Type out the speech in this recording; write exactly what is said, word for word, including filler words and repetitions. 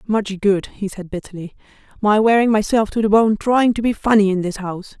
"Much good," he said bitterly. "My wearing myself to the bone trying to be funny in this house.